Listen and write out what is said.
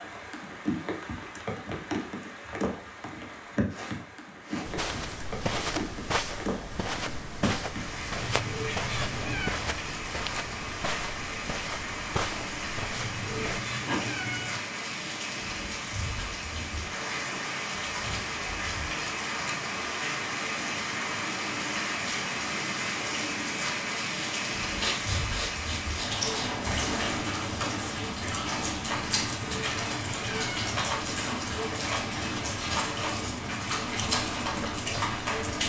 (no speech)